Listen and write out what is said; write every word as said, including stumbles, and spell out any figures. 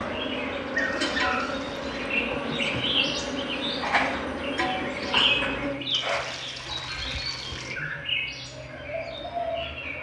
(no speech)